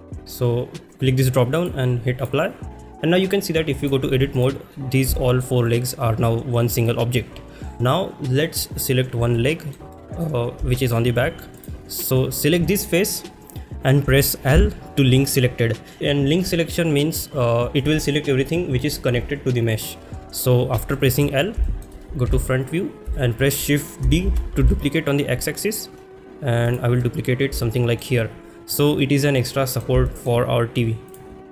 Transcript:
So click this drop down and hit apply, and now you can see that if you go to edit mode, these all 4 legs are now one single object. Now let's select one leg which is on the back. So select this face and press L to link selected, and link selection means it will select everything which is connected to the mesh. So after pressing L, go to front view and press Shift D to duplicate on the x-axis, and I will duplicate it something like here. So it is an extra support for our TV.